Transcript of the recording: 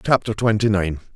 Chapter 29